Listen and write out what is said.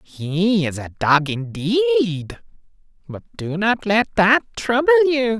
He is a dog indeed. But do not let that trouble you.